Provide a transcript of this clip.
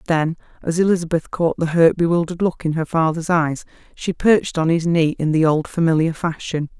Then, as Elizabeth caught the hurt, bewildered look in her father's eyes, she perched on his knee in the old familiar fashion.